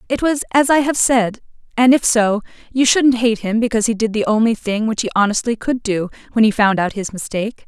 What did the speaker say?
It was as I have said, and if so, you shouldn't hate him because he did the only thing which he honestly could do when he found out his mistake.